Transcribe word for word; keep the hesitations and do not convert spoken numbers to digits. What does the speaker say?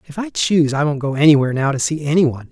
If I choose, I won't go anywhere now to see anyone.